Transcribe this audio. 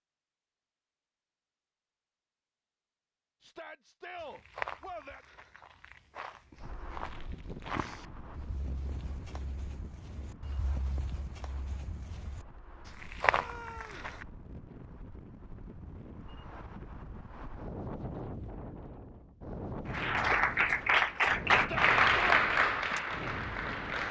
Stand still! Well then...